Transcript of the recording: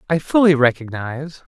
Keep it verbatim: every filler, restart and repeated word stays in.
I fully recognize